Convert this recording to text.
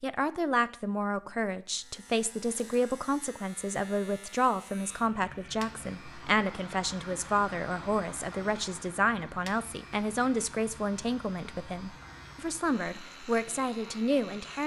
Yet Arthur lacked the moral courage to face the disagreeable consequences of a withdrawal from his compact with Jackson, and a confession to his father or Horace of the wretch's design upon Elsie, and his own disgraceful entanglement with him. For slumbered, were excited to new and terrible